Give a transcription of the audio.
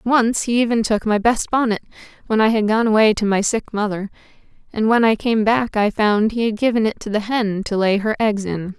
Once he even took my best bonnet when I had gone away to my sick mother, and when I came back I found he had given it to the hen to lay her eggs in.